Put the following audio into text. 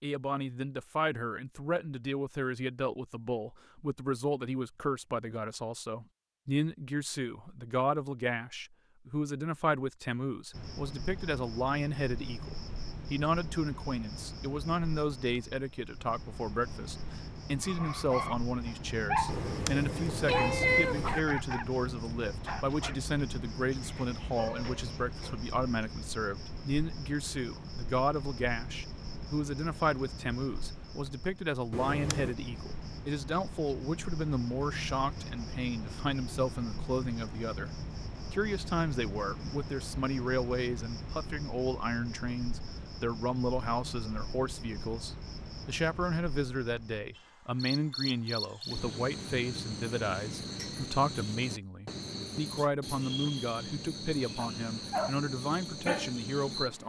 Eabani then defied her and threatened to deal with her as he had dealt with the bull, with the result that he was cursed by the goddess also. Nin-Girsu, the god of Lagash, who was identified with Tammuz, was depicted as a lion-headed eagle. He nodded to an acquaintance. It was not in those days etiquette to talk before breakfast, and seated himself on one of these chairs, and in a few seconds he had been carried to the doors of the lift, by which he descended to the great and splendid hall in which his breakfast would be automatically served. Nin-Girsu, the god of Lagash, who was identified with Tammuz, was depicted as a lion-headed eagle. It is doubtful which would have been the more shocked and pained to find himself in the clothing of the other. Curious times they were, with their smutty railways and puffing old iron trains, their rum little houses and their horse vehicles. The chaperone had a visitor that day, a man in green and yellow, with a white face and vivid eyes, who talked amazingly. He cried upon the moon god, who took pity upon him, and under divine protection the hero pressed